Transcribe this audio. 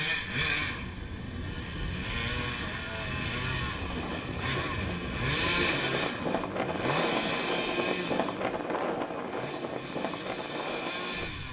(no speech)